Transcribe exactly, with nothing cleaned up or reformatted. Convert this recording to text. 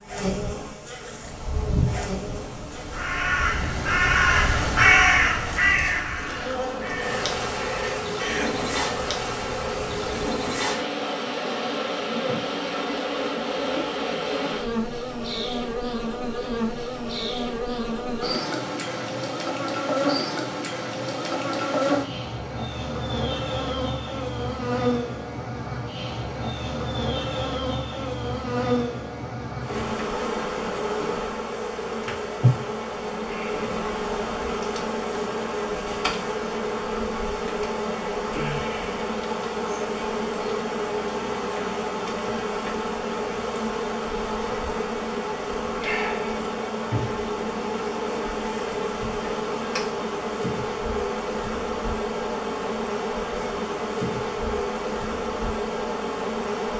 (no speech)